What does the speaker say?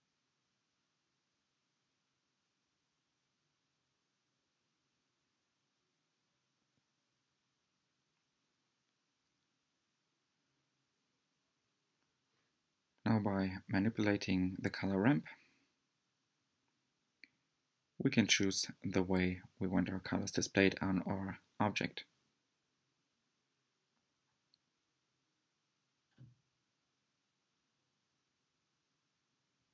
Now by manipulating the color ramp, we can choose the way we want our colors displayed on our object.